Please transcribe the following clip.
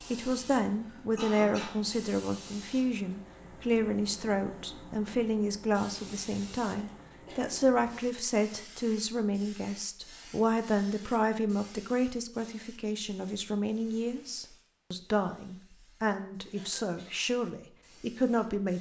It was then, with an air of considerable confusion, clearing his throat and filling his glass at the same time, that Sir Ratcliffe said to his remaining guest: "Why then deprive him of the greatest gratification of his remaining years?" He was dying, and, if so, surely he could not be made